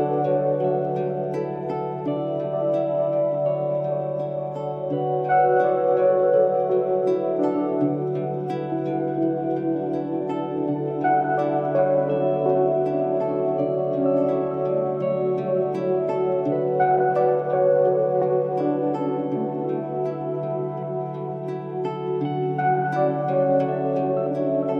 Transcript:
(no speech)